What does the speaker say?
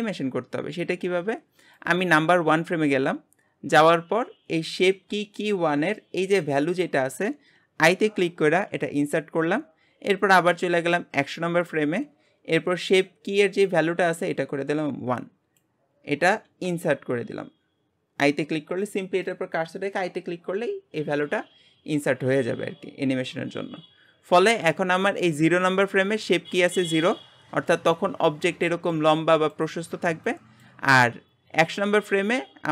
Animation করতে হবে। সেটা কিভাবে, আমি নাম্বার 1 ফ্রেমে গেলাম, যাওয়ার পর এই শেপ কি 1-এর এই যে ভ্যালু যেটা আছে আইতে ক্লিক করে এটা ইনসার্ট করলাম। এরপর আবার চলে গেলাম 100 নম্বর ফ্রেমে, এরপর শেপ কি এর যে ভ্যালুটা আছে এটা করে দিলাম 1, এটা ইনসার্ট করে দিলাম। আইতে ক্লিক করলে সিম্পলি এটার পর কার্সর রেখে আইতে ক্লিক করলেই এই ভ্যালুটা ইনসার্ট হয়ে যাবে আর কি অ্যানিমেশনের জন্য। ফলে এখন আমার এই 0 নম্বর ফ্রেমে শেপ কি আছে 0, অর্থাৎ তখন অবজেক্ট এরকম লম্বা বা প্রশস্ত থাকবে। আর 100 নম্বর ফ্রেমে